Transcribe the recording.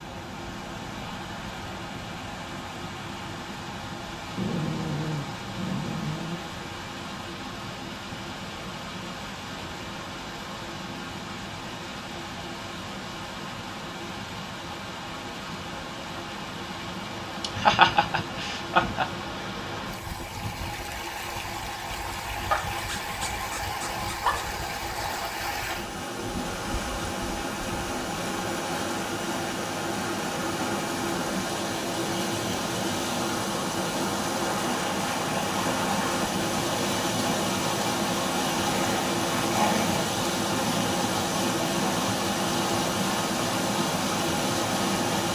(no speech)